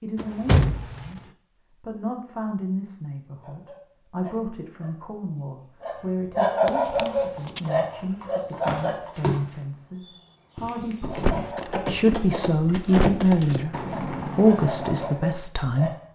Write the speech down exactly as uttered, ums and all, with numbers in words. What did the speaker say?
It is a native plant, but not found in this neighbourhood. I brought it from Cornwall, where it is so plentiful in the chinks of the granite stone fences. Hardy plants should be sown even earlier. August is the best time.